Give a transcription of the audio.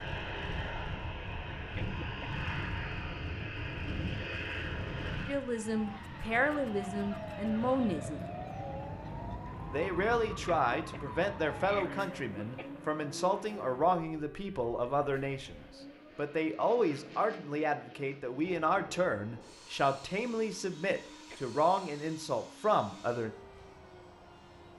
Realism, parallelism, and monism. They rarely try to prevent their fellow countrymen from insulting or wronging the people of other nations, but they always ardently advocate that we in our turn shall tamely submit to wrong and insult from other